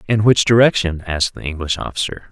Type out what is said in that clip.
"In which direction?" asked the English officer.